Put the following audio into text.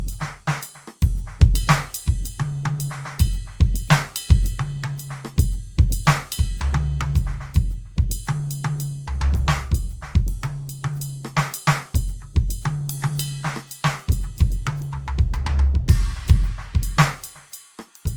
(no speech)